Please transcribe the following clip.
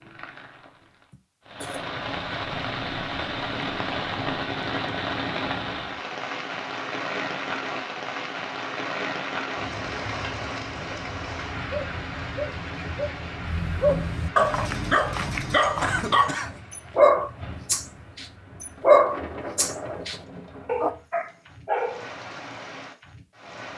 (no speech)